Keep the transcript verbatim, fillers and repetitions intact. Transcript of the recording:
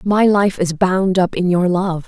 My life is bound up in your love.